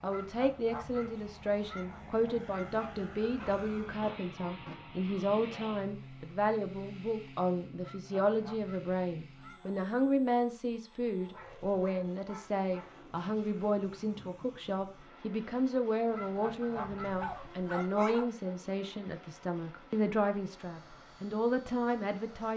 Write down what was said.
I would take the excellent illustration quoted by Dr. B. W. Carpenter in his old time but valuable book on The Physiology of the Brain. When a hungry man sees food, or when, let us say, a hungry boy looks into a cook shop, he becomes aware of a watering of the mouth and a gnawing sensation at the stomach with a driving strap, and all the time advertising